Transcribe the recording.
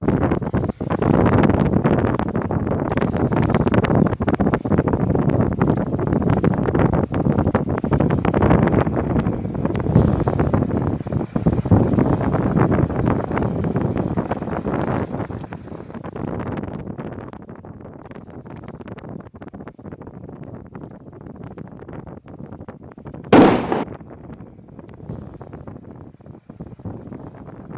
(no speech)